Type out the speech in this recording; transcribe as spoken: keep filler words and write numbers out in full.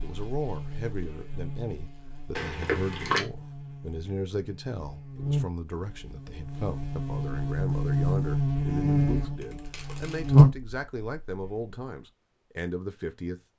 It was a roar heavier than any that they had heard before, and as near as they could tell, it was from the direction that they had come. My father and grandmother yonder in the new booth did, and they talked exactly like them of old times, and of the fiftieth